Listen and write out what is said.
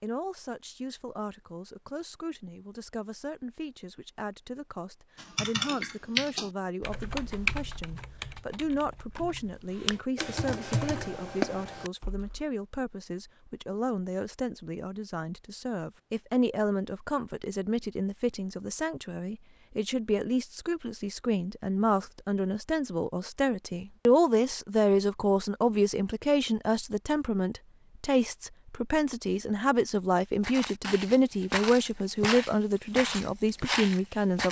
In all such useful articles a close scrutiny will discover certain features which add to the cost and enhance the commercial value of the goods in question, but do not proportionately increase the serviceability of these articles for the material purposes which alone they ostensibly are designed to serve. If any element of comfort is admitted in the fittings of the sanctuary, it should be at least scrupulously screened and masked under an ostensible austerity. In all this there is of course an obvious implication as to the temperament, tastes, propensities and habits of life imputed to the divinity by worshippers who live under the tradition of these pecuniary canons of